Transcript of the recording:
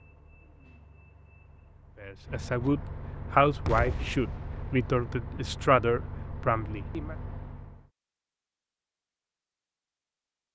As a good housewife should, retorted Strutter promptly.